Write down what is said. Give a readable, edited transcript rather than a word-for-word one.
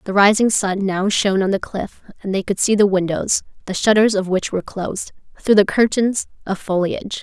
the rising sun now shone on the cliff, and they could see the windows, the shutters of which were closed, through the curtains of foliage.